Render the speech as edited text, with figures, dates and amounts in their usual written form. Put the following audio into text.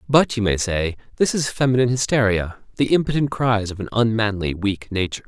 But you may say, this is feminine hysteria, the impotent cries of an unmanly, weak nature.